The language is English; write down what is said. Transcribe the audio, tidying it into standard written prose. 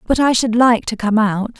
but I should like to come out.